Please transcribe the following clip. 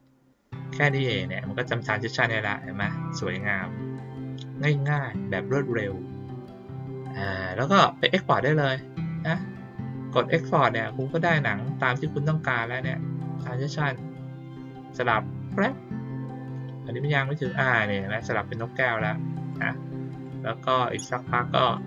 แค่นี้เองเนี่ยมันก็จำ transition ได้ละเห็นไหมสวยงามง่ายๆแบบรวดเร็วแล้วก็ไป export ได้เลยนะกด export เนี่ยคุณก็ได้หนังตามที่คุณต้องการแล้วเนี่ย transition สลับแป๊บอันนี้มันยังไม่ถึงเนี่ยนะสลับเป็นนกแก้วแล้วนะแล้วก็อีกสักพักก็